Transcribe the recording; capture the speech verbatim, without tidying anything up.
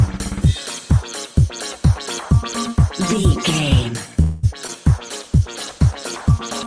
(no speech)